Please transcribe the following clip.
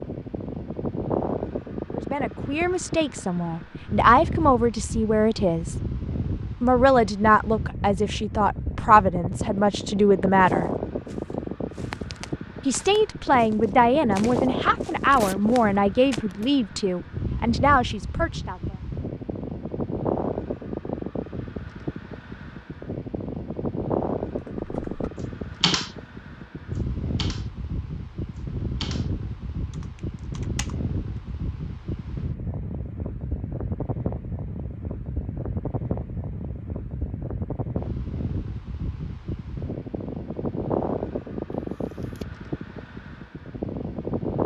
There's been a queer mistake somewhere, and I've come over to see where it is. Marilla did not look as if she thought Providence had much to do with the matter. He stayed playing with Diana more than half an hour more than I gave her leave to, and now she's perched out there.